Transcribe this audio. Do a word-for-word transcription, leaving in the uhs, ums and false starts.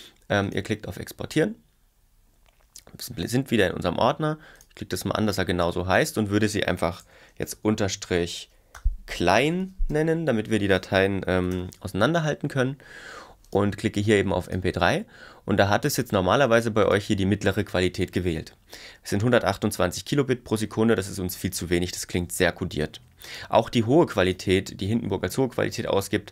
Ähm, ihr klickt auf Exportieren. Wir sind wieder in unserem Ordner. Ich klicke das mal an, dass er genauso heißt und würde sie einfach jetzt Unterstrich klein nennen, damit wir die Dateien ähm, auseinanderhalten können. Und klicke hier eben auf M P drei und da hat es jetzt normalerweise bei euch hier die mittlere Qualität gewählt. Es sind hundertachtundzwanzig Kilobit pro Sekunde, das ist uns viel zu wenig, das klingt sehr kodiert. Auch die hohe Qualität, die Hindenburg als hohe Qualität ausgibt,